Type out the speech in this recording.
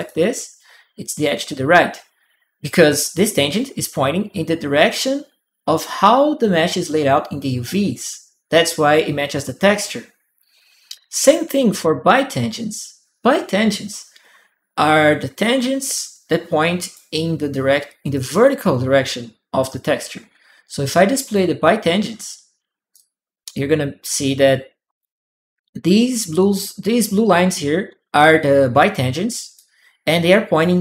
like this, it's the edge to the right, because this tangent is pointing in the direction of how the mesh is laid out in the UVs. That's why it matches the texture. Same thing for bitangents. Bitangents are the tangents that point in the vertical direction of the texture. So if I display the bitangents, you're gonna see that these blue lines here are the bitangents, and they are pointing